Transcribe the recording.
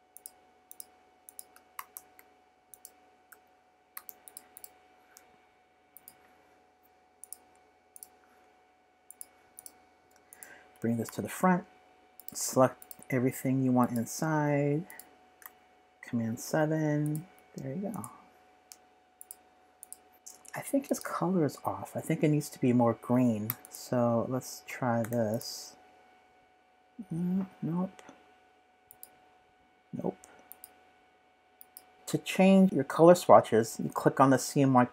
Bring this to the front, select everything you want inside, Command 7, there you go. I think his color is off. I think it needs to be more green. So let's try this. Nope. To change your color swatches, you click on the CMYK